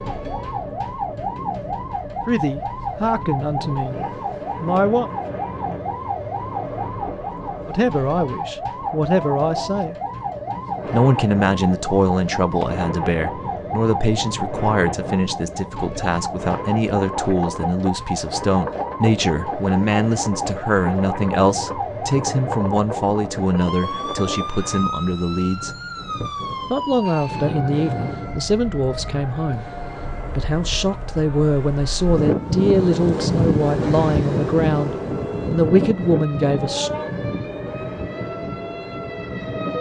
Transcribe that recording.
Prithee, hearken unto me. My what? Whatever I wish, whatever I say. No one can imagine the toil and trouble I had to bear, nor the patience required to finish this difficult task without any other tools than a loose piece of stone. Nature, when a man listens to her and nothing else, takes him from one folly to another till she puts him under the leads. Not long after, in the evening, the 7 dwarfs came home. But how shocked they were when they saw their dear little Snow White lying on the ground, and the wicked woman gave a